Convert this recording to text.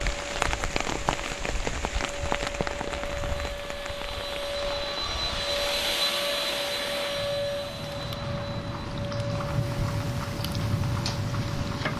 (no speech)